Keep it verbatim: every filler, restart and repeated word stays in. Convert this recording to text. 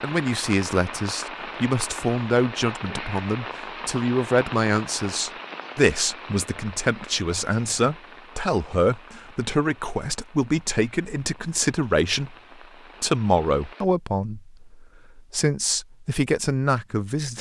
and when you see his letters, you must form no judgment upon them till you have read my answers." This was the contemptuous answer. "Tell her that her request will be taken into consideration tomorrow." How upon? Since, if he gets a knack of visiting